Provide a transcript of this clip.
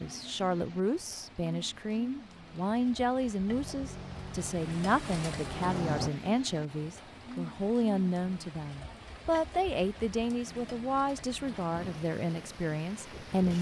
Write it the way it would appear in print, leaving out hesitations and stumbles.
Charlotte Russe, Spanish cream, wine jellies and mousses, to say nothing of the caviars and anchovies, were wholly unknown to them. But they ate the dainties with a wise disregard of their inexperience and